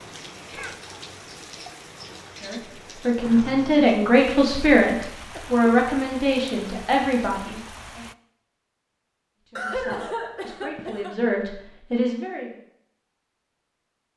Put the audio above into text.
Her contented and grateful spirit were a recommendation to everybody. To herself, as gratefully observed, it is very